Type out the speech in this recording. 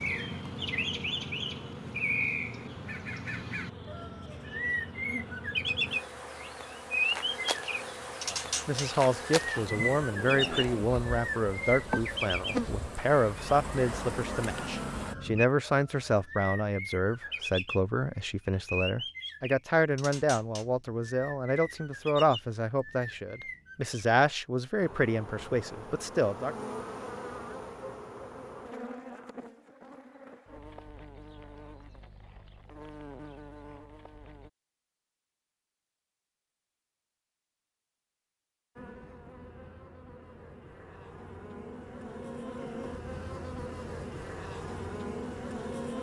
Mrs. Hall's gift was a warm and very pretty woolen wrapper of dark blue flannel, with a pair of soft knitted slippers to match. "She never signs herself, Brown, I observe," said Clover, as she finished the letter. "I got tired and run down while Walter was ill, and I don't seem to throw it off as I hoped I should." Mrs. Ashe was very pretty and persuasive, but still dark.